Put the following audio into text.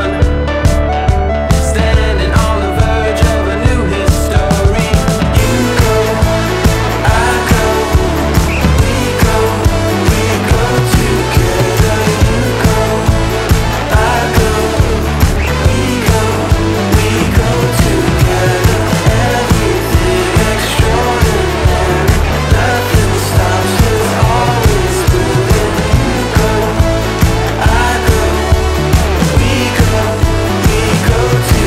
standing on the verge of a new history. You go, I go, we go together. You go, I go, we go together. Everything extraordinary, nothing stops us, always moving. You go, I go, we go together.